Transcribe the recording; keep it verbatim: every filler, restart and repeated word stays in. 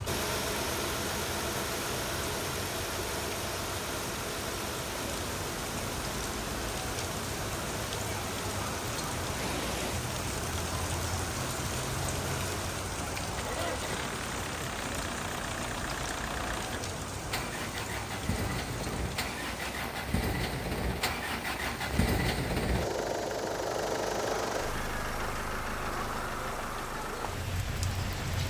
(no speech)